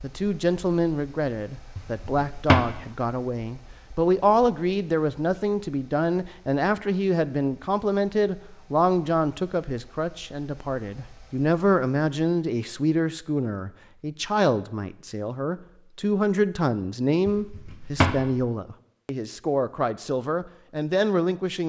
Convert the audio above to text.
The two gentlemen regretted that Black Dog had got away, but we all agreed there was nothing to be done, and after he had been complimented, Long John took up his crutch and departed. You never imagined a sweeter schooner. A child might sail her. 200 tons. Name, Hispaniola. His score, cried Silver, and then relinquishing